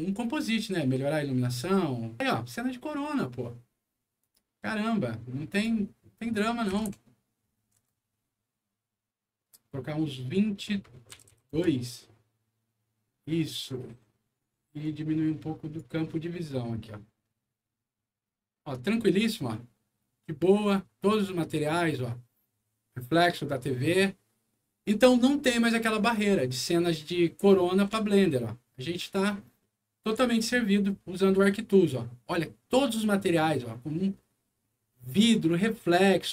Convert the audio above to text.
um composite, né? Melhorar a iluminação. Aí, ó, cena de corona, pô. Caramba, não tem drama, não. Vou colocar uns 22. Isso. E diminuir um pouco do campo de visão aqui, ó. Ó, tranquilíssimo, ó. De boa. Todos os materiais, ó. Reflexo da TV. Então não tem mais aquela barreira de cenas de corona para Blender, ó. A gente está totalmente servido usando o Arctools, ó. Olha, todos os materiais, ó, com vidro, reflexo.